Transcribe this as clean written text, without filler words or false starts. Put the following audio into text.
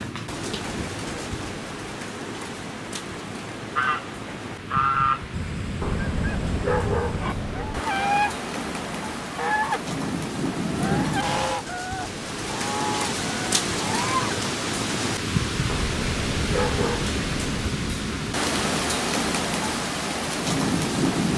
(no speech)